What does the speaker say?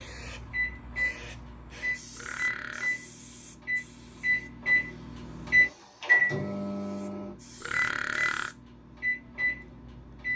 (no speech)